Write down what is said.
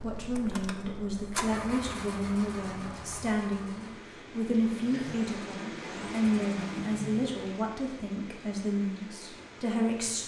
What remained was the cleverest woman in the world, standing within a few feet of her, and knowing as little what to think as the niece. To her